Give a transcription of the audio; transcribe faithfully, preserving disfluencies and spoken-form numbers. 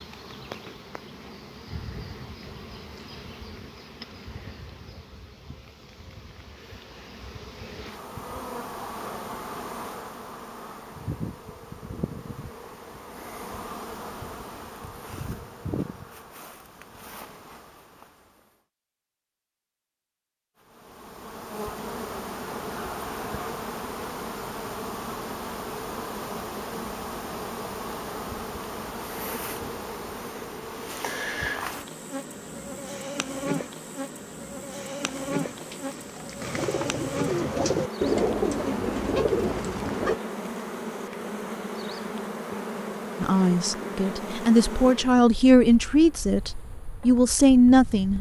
Eyes, and this poor child here entreats it. You will say nothing.